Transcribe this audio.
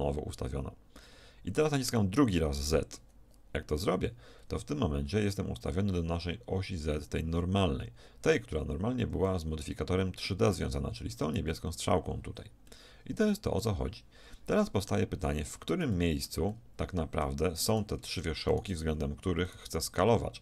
nowo ustawioną. I teraz naciskam drugi raz Z. Jak to zrobię, to w tym momencie jestem ustawiony do naszej osi Z, tej normalnej, tej, która normalnie była z modyfikatorem 3D związana, czyli z tą niebieską strzałką tutaj. I to jest to, o co chodzi. Teraz powstaje pytanie, w którym miejscu tak naprawdę są te 3 wierzchołki, względem których chcę skalować.